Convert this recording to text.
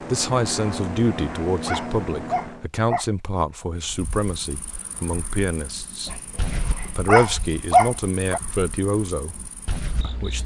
This high sense of duty towards his public accounts in part for his supremacy among pianists. Paderewski is not a mere virtuoso, which